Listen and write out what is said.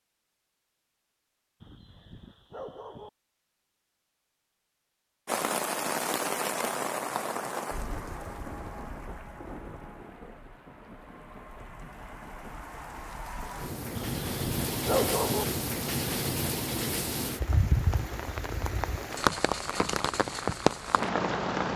(no speech)